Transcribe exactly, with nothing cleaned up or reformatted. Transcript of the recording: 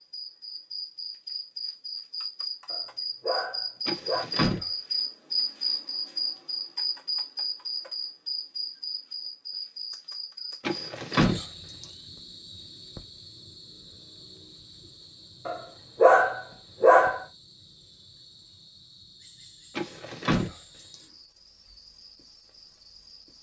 (no speech)